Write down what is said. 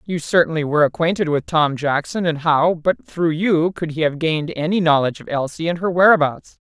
You certainly were acquainted with Tom Jackson, and how, but through you, could he have gained any knowledge of Elsie and her whereabouts?